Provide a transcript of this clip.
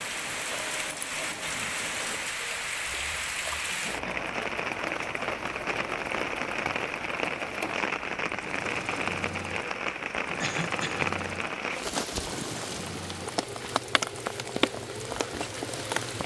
(no speech)